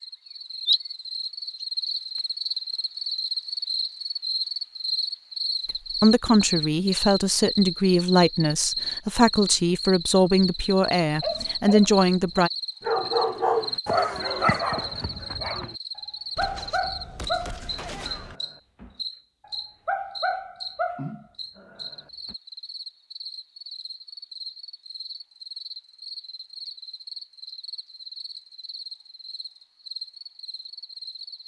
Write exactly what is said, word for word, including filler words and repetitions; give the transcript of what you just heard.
On the contrary, he felt a certain degree of lightness, a faculty for absorbing the pure air and enjoying the bright.